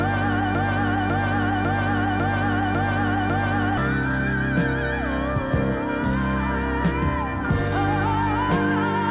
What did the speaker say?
(no speech)